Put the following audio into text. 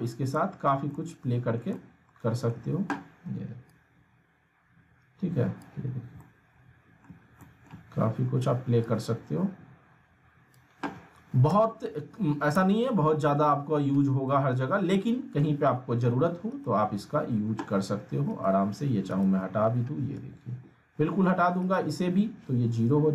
इसके साथ काफ़ी कुछ प्ले करके कर सकते हो। ये ठीक है, काफ़ी कुछ आप प्ले कर सकते हो। बहुत ऐसा नहीं है बहुत ज़्यादा आपको यूज होगा हर जगह, लेकिन कहीं पे आपको ज़रूरत हो तो आप इसका यूज कर सकते हो आराम से। ये चाहूँ मैं हटा भी दूँ, ये देखिए बिल्कुल हटा दूंगा इसे भी, तो ये 0 हो